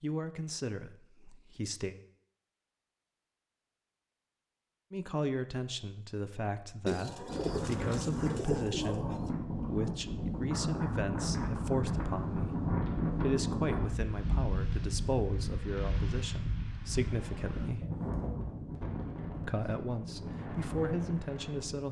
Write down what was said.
"You are considerate," he stated. Let me call your attention to the fact that, because of the position which recent events have forced upon me, it is quite within my power to dispose of your opposition significantly. Cut at once, before his intention to settle